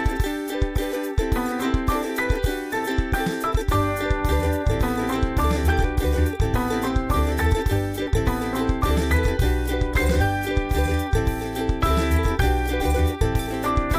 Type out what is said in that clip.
(no speech)